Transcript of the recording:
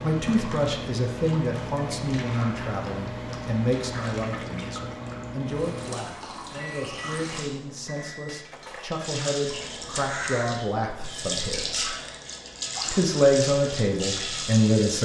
My toothbrush is a thing that haunts me when I'm traveling and makes my life miserable. And George laughed, one of those irritating, senseless, chuckle-headed, crack-jawed laughs of his. His legs on the table and lit a